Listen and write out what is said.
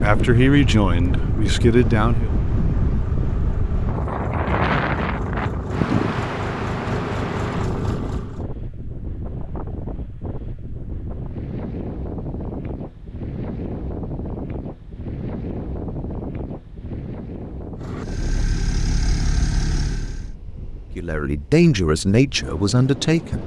After he rejoined, we skidded downhill. Particularly dangerous nature was undertaken.